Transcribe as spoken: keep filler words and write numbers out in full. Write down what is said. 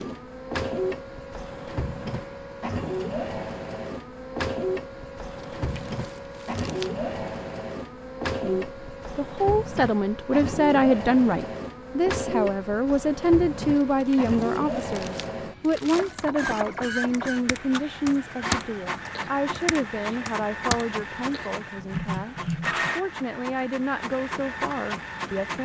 The whole settlement would have said I had done right. This, however, was attended to by the younger officers, who at once set about arranging the conditions of the duel. I should have been had I followed your counsel, Cousin Cass. Fortunately, I did not go so far. Yes,